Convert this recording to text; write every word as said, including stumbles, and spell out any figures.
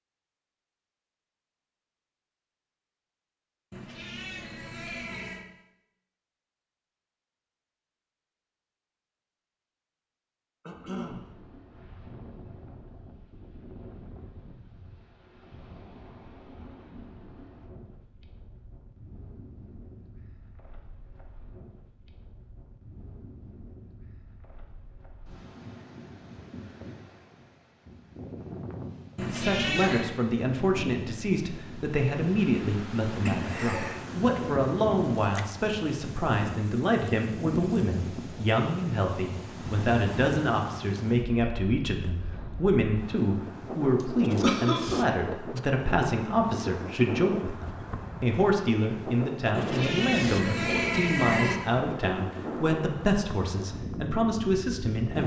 Such letters from the unfortunate deceased that they had immediately let the matter drop. What for a long while specially surprised and delighted him were the women, young and healthy, without a dozen officers making up to each of them. Women, too, who were pleased and flattered that a passing officer should joke with them. A horse dealer in the town and a landowner fourteen miles out of town who had the best horses and promised to assist him in every